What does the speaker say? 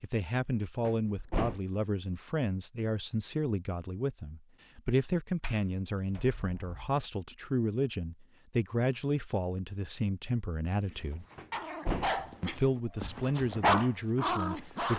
If they happen to fall in with godly lovers and friends, they are sincerely godly with them. But if their companions are indifferent or hostile to true religion, they gradually fall into the same temper and attitude. Filled with the splendors of the New Jerusalem, which